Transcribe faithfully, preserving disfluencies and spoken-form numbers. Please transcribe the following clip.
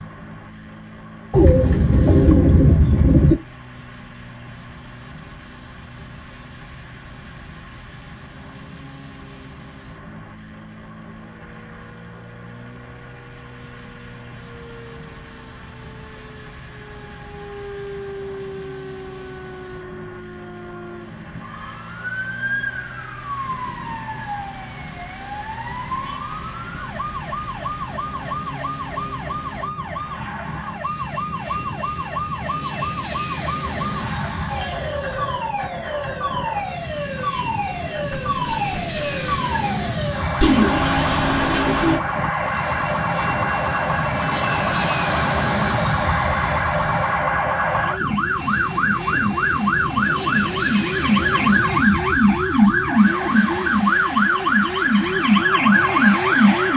(no speech)